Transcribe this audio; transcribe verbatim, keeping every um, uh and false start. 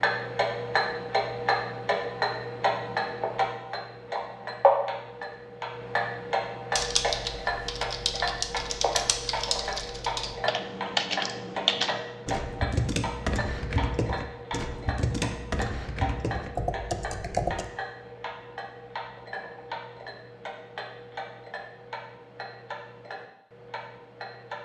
(no speech)